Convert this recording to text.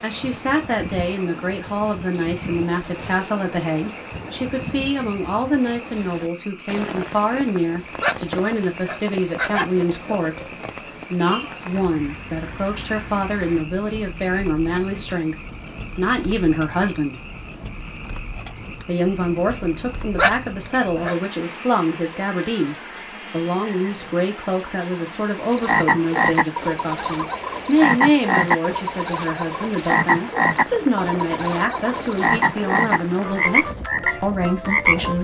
As she sat that day in the great hall of the knights in the massive castle at The Hague, she could see, among all the knights and nobles who came from far and near to join in the festivities at Count William's court, not one that approached her father in nobility of bearing or manly strength, not even her husband. The young von Borselen took from the back of the settle over which it was flung his gabardine, the long loose grey cloak that was a sort of overcoat in those days of queer costume. Nay, my lord, she said to her husband, the Dauphin, 'tis not a knightly act thus to impeach the honour of a noble guest. All ranks and stations